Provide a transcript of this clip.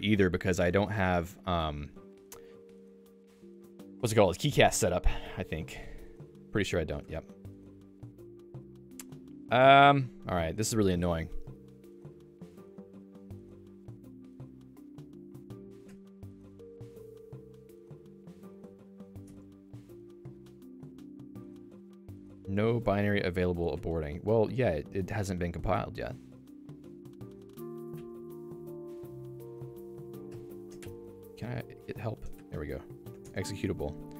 either because I don't have, what's it called? KeyCast set up, I think. Pretty sure I don't, yep. All right, this is really annoying. No binary available aborting. Well, yeah, it hasn't been compiled yet. Can I get help? There we go. Executable.